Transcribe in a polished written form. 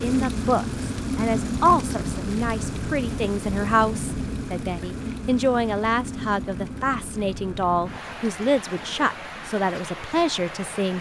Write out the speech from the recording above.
in the books and has all sorts of nice, pretty things in her house," said Betty, enjoying a last hug of the fascinating doll whose lids would shut so that it was a pleasure to sing